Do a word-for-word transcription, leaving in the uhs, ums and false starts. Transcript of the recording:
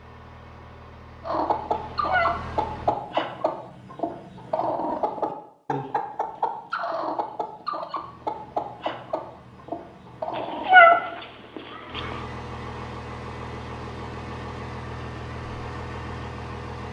(no speech)